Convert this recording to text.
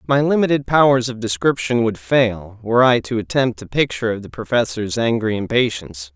My limited powers of description would fail were I to attempt a picture of the professor's angry impatience.